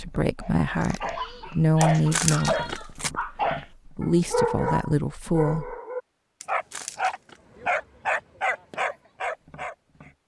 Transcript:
to break my heart. No one needs know, least of all that little fool.